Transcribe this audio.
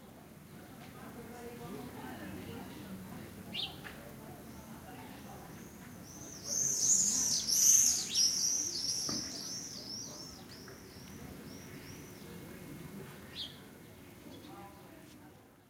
(no speech)